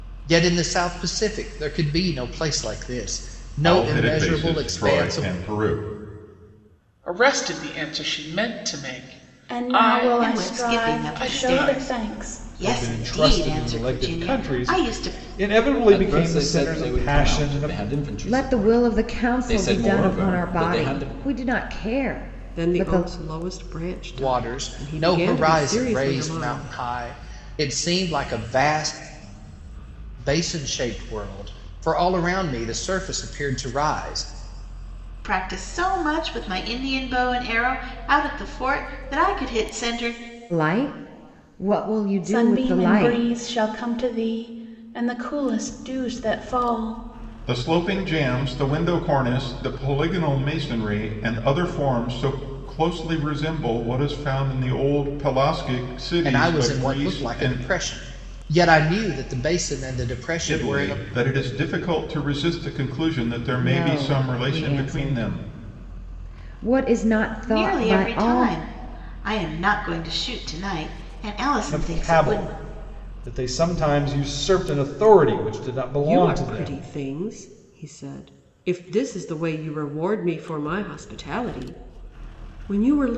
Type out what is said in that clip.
Yet in the South Pacific, there could be no place like this. No immeasurable expanse of... and Peru. Arrested the answer she meant to make. And now will I strive to show the thanks. Yes, indeed, answered Virginia. I used to... inevitably became the centers of passion and... Let the will of the council be done upon our body. We do not care. Then the oak's lowest branch died, waters, no horizon raised mountain high. It seemed like a vast, basin-shaped world, for all around me the surface appeared to rise. Practiced so much with my Indian bow and arrow out at the fort that I could hit center. Light? What will you do with the light? Sunbeam and breeze shall come to thee, and the coolest dews that fall. The sloping jambs, the window cornice, the polygonal masonry, and other forms so closely resemble what is found in the old Pelasgic cities and I was in what looked like a depression. Yet I knew that the basin and the depression were in a... that it is difficult to resist the conclusion that there may be some relation between them. What is not thought nearly every time. I am not going to shoot tonight, and Allison thinks it wouldn't. That they sometimes usurped an authority which did not belong to them. You are pretty things, he said. If this is the way you reward me for my hospitality. When you were